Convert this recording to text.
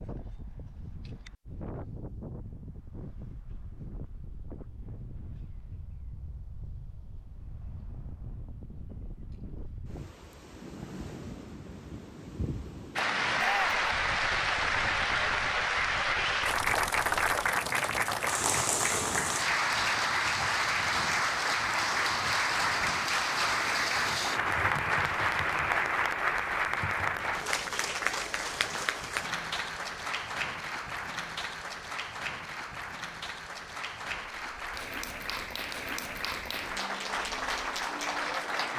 (no speech)